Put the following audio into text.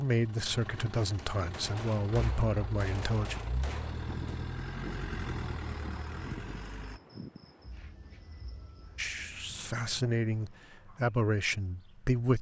made this circuit a dozen times, and well, one part of my intelligence. Fascinating aberration, bewitching.